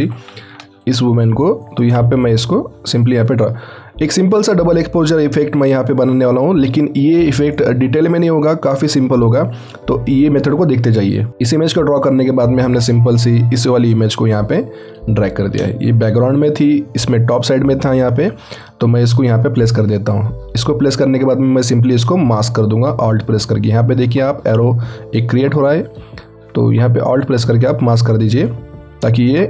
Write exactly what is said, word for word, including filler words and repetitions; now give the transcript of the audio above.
इस वुमेन को, तो यहाँ पे मैं इसको सिंपली यहाँ पे ड्रा, एक सिंपल सा डबल एक्सपोजर इफेक्ट मैं यहाँ पे बनाने वाला हूँ, लेकिन ये इफेक्ट डिटेल में नहीं होगा, काफ़ी सिंपल होगा, तो ये मेथड को देखते जाइए। इस इमेज को ड्रॉ करने के बाद में हमने सिंपल सी इस वाली इमेज को यहाँ पे ड्रैग कर दिया है। ये बैकग्राउंड में थी, इसमें टॉप साइड में था यहाँ पे, तो मैं इसको यहाँ पे प्लेस कर देता हूँ। इसको प्लेस करने के बाद में मैं सिंपली इसको मास्क कर दूंगा ऑल्ट प्रेस करके। यहाँ पे देखिए आप एरो एक क्रिएट हो रहा है, तो यहाँ पे ऑल्ट प्रेस करके आप मास्क कर दीजिए ताकि ये